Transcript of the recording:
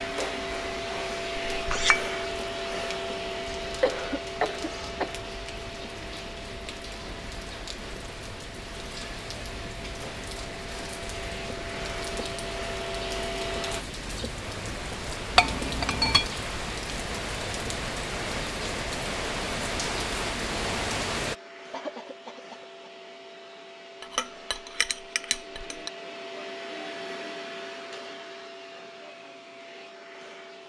(no speech)